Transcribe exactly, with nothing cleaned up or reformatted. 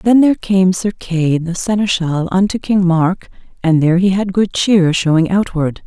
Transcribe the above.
Then there came Sir Kay the Seneschal unto King Mark, and there he had good cheer showing outward.